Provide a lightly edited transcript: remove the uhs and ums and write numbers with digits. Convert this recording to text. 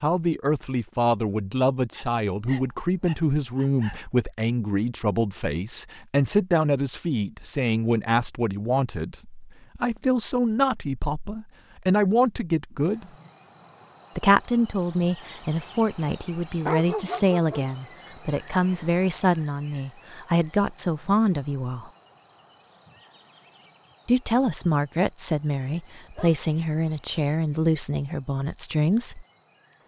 How the earthly father would love a child who would creep into his room with angry, troubled face, and sit down at his feet, saying, when asked what he wanted, "I feel so naughty, Papa, and I want to get good." The captain told me in a fortnight he would be ready to sail again, but it comes very sudden on me. I had got so fond of you all. "Do tell us, Margaret," said Mary, placing her in a chair and loosening her bonnet strings.